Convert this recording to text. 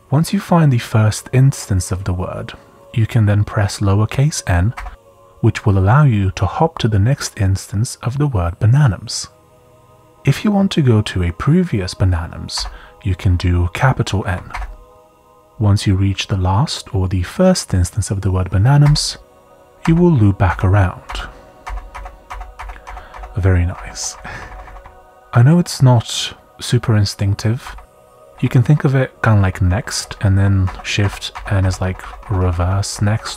Once you find the first instance of the word, you can then press lowercase n, which will allow you to hop to the next instance of the word bananas. If you want to go to a previous bananas, you can do capital N. Once you reach the last or the first instance of the word bananas, you will loop back around. Very nice. I know it's not super instinctive. You can think of it kind of like next, and then shift n is like reverse next